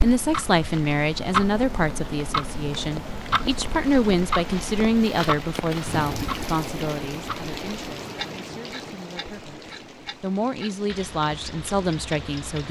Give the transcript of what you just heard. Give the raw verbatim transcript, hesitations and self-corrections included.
In the sex life in marriage, as in other parts of the association, each partner wins by considering the other before the self, responsibilities, other interests, and serves a similar purpose, though more easily dislodged and seldom striking so